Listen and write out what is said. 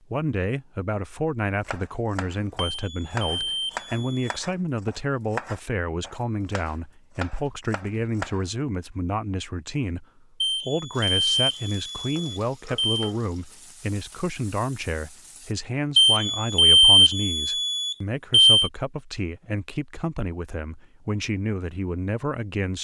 One day, about a fortnight after the coroner's inquest had been held, and when the excitement of the terrible affair was calming down, and Polk Street beginning to resume its monotonous routine, old Grannis sat in his clean, well-kept little room, in his cushioned armchair, his hands lying idly upon his knees, to make herself a cup of tea and keep company with him when she knew that he would never again